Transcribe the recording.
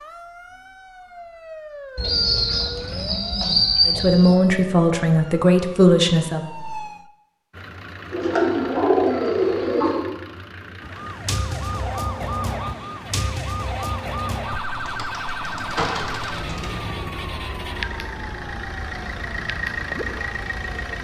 It's with a momentary faltering at the great foolishness of